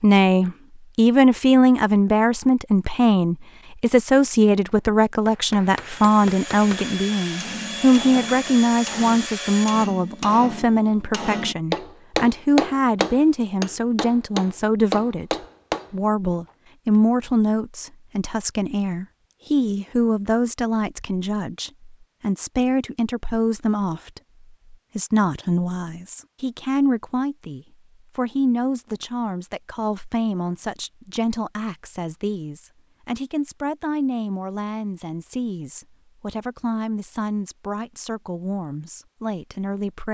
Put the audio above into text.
Nay, even a feeling of embarrassment and pain is associated with the recollection of that fond and elegant being, whom he had recognized once as the model of all feminine perfection, and who had been to him so gentle and so devoted. Warble, immortal notes, and Tuscan air, he who of those delights can judge, and spare to interpose them oft, is not unwise. He can requite thee, for he knows the charms that call fame on such gentle acts as these, and he can spread thy name o'er lands and seas, whatever clime the sun's bright circle warms. Late and early